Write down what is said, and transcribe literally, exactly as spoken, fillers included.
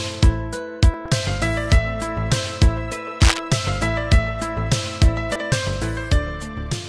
(no speech)